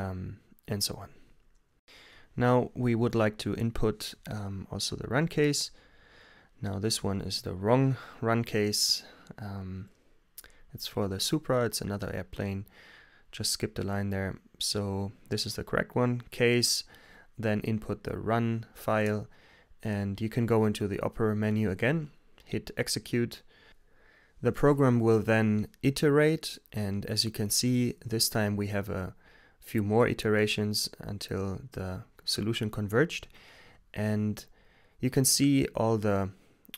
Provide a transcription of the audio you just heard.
and so on. Now we would like to input also the run case. Now this one is the wrong run case. It's for the Supra, it's another airplane. Just skip the line there. So this is the correct one, case, then input the run file, and you can go into the Opera menu again, hit execute. The program will then iterate, and as you can see, this time we have a few more iterations until the solution converged, and you can see all the